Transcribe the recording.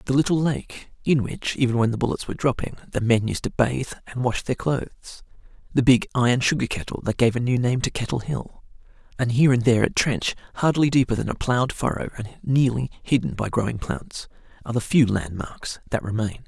The little lake, in which, even when the bullets were dropping, the men used to bathe and wash their clothes. The big iron sugar kettle that gave a new name to Kettle Hill. And here and there a trench, hardly deeper than a ploughed furrow and nearly hidden by growing plants, are the few landmarks that remain.